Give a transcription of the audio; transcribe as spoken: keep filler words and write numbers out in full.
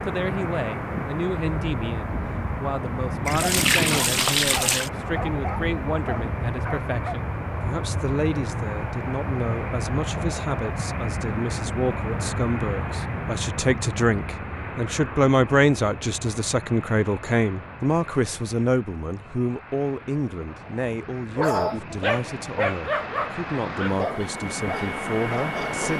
For there he lay, a new Endymion, while the most modern of Dianas hung over him, stricken with great wonderment at his perfection. Perhaps the ladies there did not know as much of his habits as did Missus Walker at Scumberg's. I should take to drink, and should blow my brains out just as the second cradle came. The Marquis was a nobleman whom all England, nay, all Europe, delighted to honour. Could not the Marquis do something for her?